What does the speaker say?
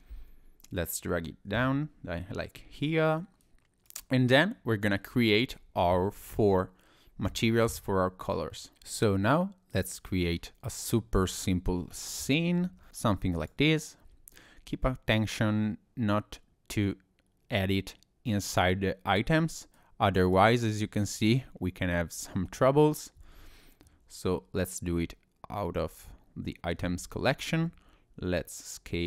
Let's drag it down like here. And then we're gonna create our 4 materials for our colors. So now let's create a super simple scene, something like this. Keep attention not to edit inside the items. Otherwise, as you can see, we can have some troubles. So let's do it out of the items collection. Let's scale